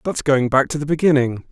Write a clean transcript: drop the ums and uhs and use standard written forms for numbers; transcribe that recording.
That's going back to the beginning.